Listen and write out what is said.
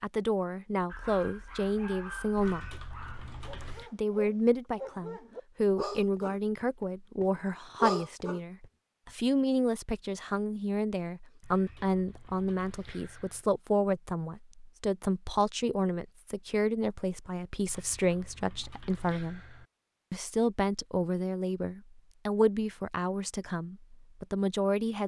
At the door, now closed, Jane gave a single knock. They were admitted by Clem, who, in regarding Kirkwood, wore her haughtiest demeanor. A few meaningless pictures hung here and there, and on the mantelpiece, which sloped forward somewhat, stood some paltry ornaments, secured in their place by a piece of string stretched in front of them. They were still bent over their labor, and would be for hours to come, but the majority had